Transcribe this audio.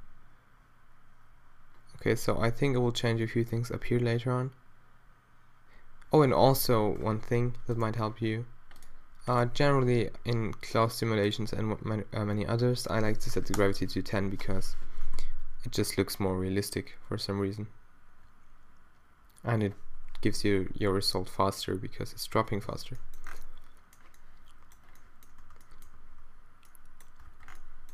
Okay, so I think I will change a few things up here later on. Oh, and also one thing that might help you. Generally in cloud simulations and many others, I like to set the gravity to 10 because it just looks more realistic for some reason. And it gives you your result faster because it's dropping faster.